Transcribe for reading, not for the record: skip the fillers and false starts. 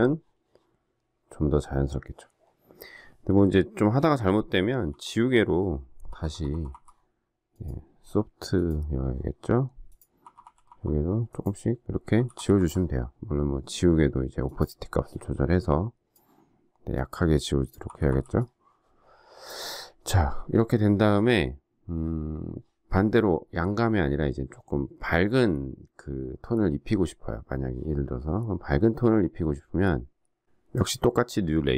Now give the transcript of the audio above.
좀 더 자연스럽겠죠. 근데 뭐 이제 좀 하다가 잘못되면 지우개로 다시 소프트웨어겠죠. 여기도 조금씩 이렇게 지워주시면 돼요. 물론 뭐 지우개도 이제 오퍼시티 값을 조절해서 약하게 지워주도록 해야겠죠. 자, 이렇게 된 다음에 반대로 양감이 아니라 이제 조금 밝은 그 톤을 입히고 싶어요. 만약에 예를 들어서 밝은 톤을 입히고 싶으면 역시 똑같이 뉴 레이어